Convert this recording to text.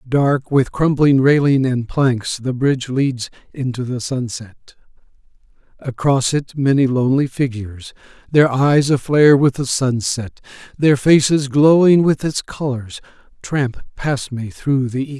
Dark, with crumbling railing and planks, the bridge leads into the sunset. Across it, many lonely figures, their eyes aflare with the sunset, their faces glowing with its colors, tramp past me through the